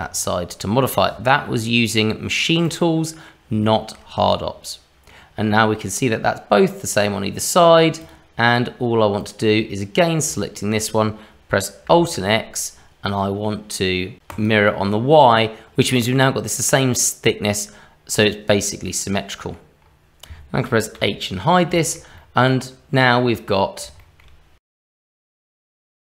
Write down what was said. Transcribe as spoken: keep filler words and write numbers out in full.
that side to modify it. That was using machine tools, not hard ops. And now we can see that that's both the same on either side. And all I want to do is again selecting this one, press Alt and X, and I want to mirror on the Y, which means we've now got this the same thickness, so it's basically symmetrical. I can press H and hide this, and now we've got